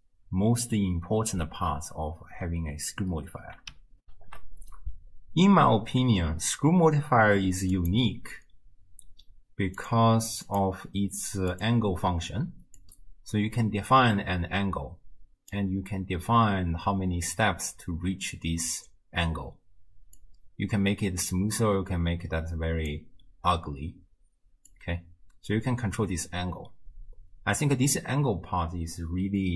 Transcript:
most important parts of having a screw modifier. In my opinion, screw modifier is unique because of its angle function. So you can define an angle, and you can define how many steps to reach this angle. You can make it smoother, or you can make that very ugly. Okay, so you can control this angle. I think this angle part is really